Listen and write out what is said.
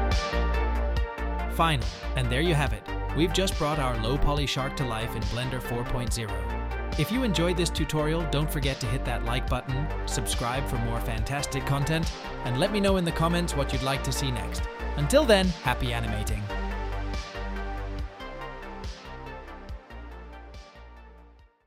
Finally, and there you have it, we've just brought our low poly shark to life in Blender 4.0. If you enjoyed this tutorial, don't forget to hit that like button, subscribe for more fantastic content, and let me know in the comments what you'd like to see next. Until then, happy animating!